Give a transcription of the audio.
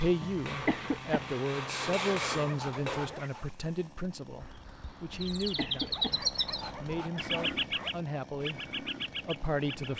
pay you afterwards several sums of interest on a pretended principal, which he knew did not exist, made himself, unhappily, a party to the